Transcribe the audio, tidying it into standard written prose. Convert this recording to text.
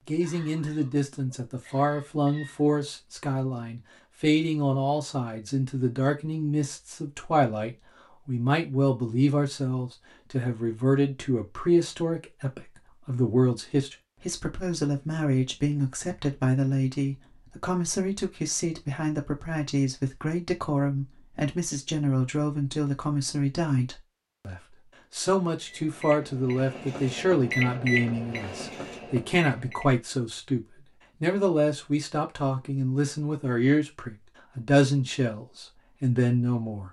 gazing into the distance at the far-flung forest skyline, fading on all sides into the darkening mists of twilight, we might well believe ourselves to have reverted to a prehistoric epoch of the world's history. His proposal of marriage being accepted by the lady, the commissary took his seat behind the proprieties with great decorum, and Mrs. General drove until the commissary died. So much too far to the left that they surely cannot be aiming at us. They cannot be quite so stupid. Nevertheless, we stopped talking and listened with our ears pricked. A dozen shells, and then no more.